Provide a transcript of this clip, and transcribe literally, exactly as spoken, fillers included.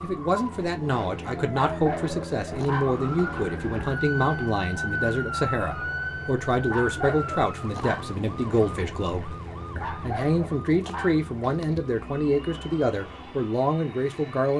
If it wasn't for that knowledge, I could not hope for success any more than you could if you went hunting mountain lions in the desert of Sahara, or tried to lure speckled trout from the depths of an empty goldfish globe. And hanging from tree to tree from one end of their twenty acres to the other were long and graceful garlands